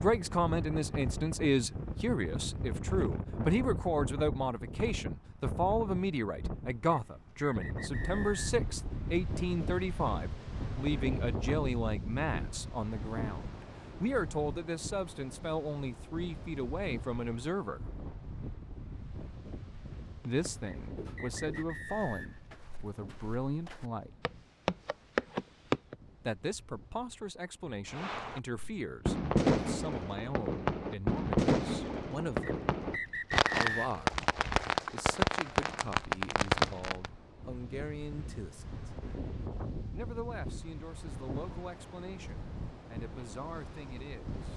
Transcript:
Greg's comment in this instance is curious, if true, but he records without modification the fall of a meteorite at Gotha, Germany, September 6, 1835, leaving a jelly-like mass on the ground. We are told that this substance fell only 3 feet away from an observer. This thing was said to have fallen with a brilliant light. That this preposterous explanation interferes with some of my own enormities. One of them, Ovar, is such a good copy it is called Hungarian Tilsit. Nevertheless, he endorses the local explanation, and a bizarre thing it is.